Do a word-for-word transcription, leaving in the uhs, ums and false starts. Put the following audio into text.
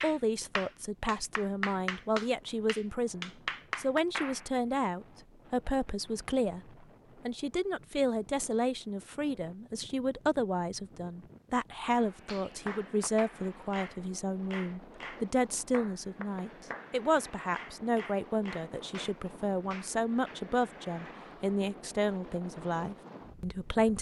All these thoughts had passed through her mind while yet she was in prison, so when she was turned out, her purpose was clear, and she did not feel her desolation of freedom as she would otherwise have done. That hell of thoughts he would reserve for the quiet of his own room, the dead stillness of night. It was, perhaps, no great wonder that she should prefer one so much above Jem in the external things of life, into a plain